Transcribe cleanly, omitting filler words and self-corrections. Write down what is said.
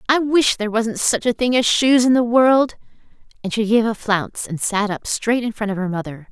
I wish there wasn't such a thing as shoes in the world." And she gave a flounce and sat up straight in front of her mother.